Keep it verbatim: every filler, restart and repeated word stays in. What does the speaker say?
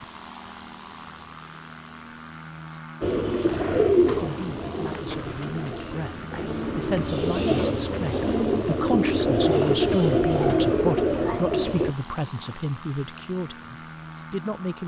The sense of lightness and strength, the consciousness of the restored appearance of body, not to speak of the presence of him who had cured him, did not make him